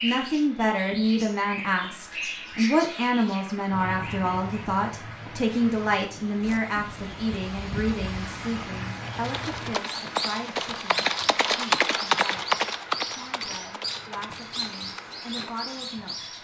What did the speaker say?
Nothing better need a man ask. And what animals men are, after all, he thought, taking delight in the mere acts of eating and breathing and sleeping, delicate dish of fried chicken, beef and rice, corn bread, glass of honey, and a bottle of milk.